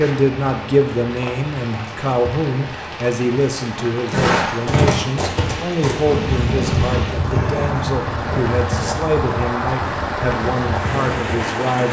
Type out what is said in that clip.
Lincoln did not give the name, and Calhoun, as he listened to his explanations, only hoped in his heart that the damsel who had slighted him might have won the heart of his rival.